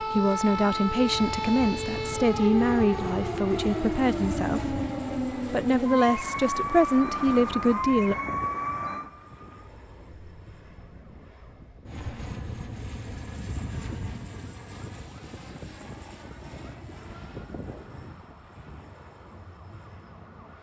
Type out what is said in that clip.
He was no doubt impatient to commence that steady married life for which he had prepared himself; but nevertheless just at present he lived a good deal